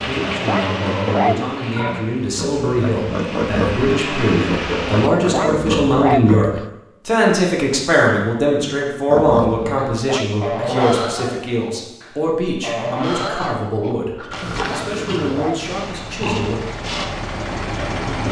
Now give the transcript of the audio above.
Dawn in the afternoon to Silbury Hill, at British Pyramid, the largest artificial mountain in Europe. Scientific experiment will demonstrate before long what composition will cure specific ills. Or beech, a most carvable wood, especially the world's sharpest chisel.